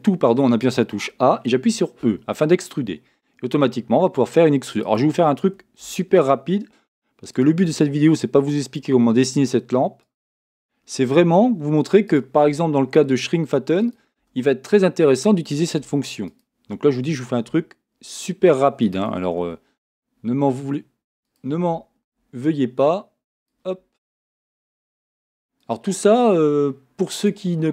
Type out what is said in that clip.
tout en appuyant sur la touche A et j'appuie sur E afin d'extruder. Automatiquement, on va pouvoir faire une extrude. Alors, je vais vous faire un truc super rapide parce que le but de cette vidéo, c'est pas vous expliquer comment dessiner cette lampe. C'est vraiment vous montrer que, par exemple, dans le cas de Shrink Fatten, il va être très intéressant d'utiliser cette fonction. Donc là, je vous dis, je vous fais un truc super rapide. Hein. Alors, ne m'en veuillez pas. Hop. Alors tout ça, pour ceux qui ne